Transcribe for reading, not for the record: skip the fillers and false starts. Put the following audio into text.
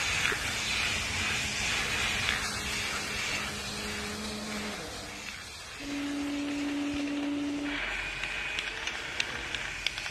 (no speech)